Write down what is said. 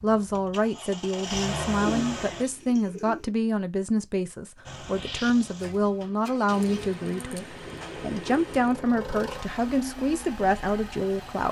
"Love's all right," said the old man, smiling, "but this thing has got to be on a business basis, or the terms of the will not allow me to agree to it," and jumped down from her perch to hug and squeeze the breath out of Julia Cloud.